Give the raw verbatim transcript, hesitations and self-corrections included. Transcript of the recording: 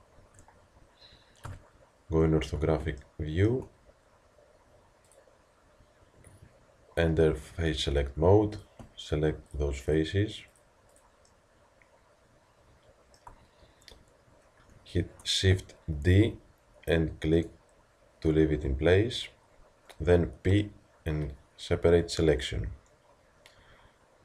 Go in orthographic view, enter face select mode, select those faces, hit Shift D and click to leave it in place, then P and separate selection.